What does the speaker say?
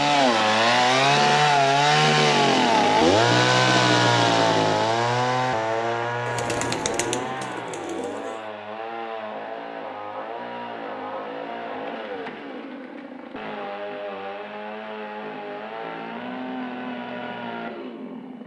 (no speech)